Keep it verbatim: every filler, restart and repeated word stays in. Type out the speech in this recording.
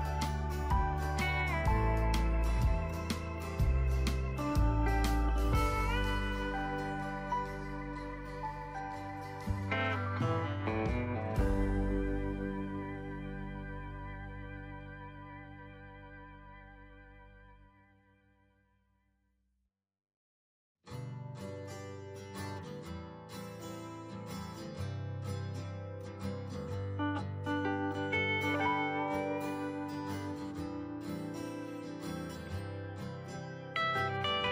(no speech)